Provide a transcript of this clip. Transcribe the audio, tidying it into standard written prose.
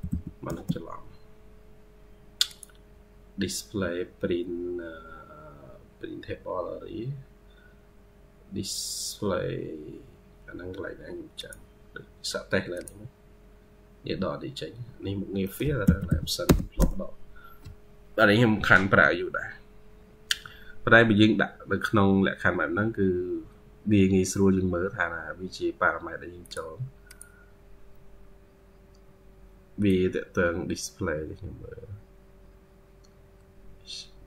Mana celang display printable đi display khả năng lại anh chẳng được sạc tay lên để đỏ để tránh nên một người phía là làm sân lọc đỏ và đấy em khăn bảo dù đã và đây mình dựng đặt được không lại khăn bản nó cứ đi ngay xưa dừng mở thà là vị trí parameter dừng chỗ vì tự tượng display thì mở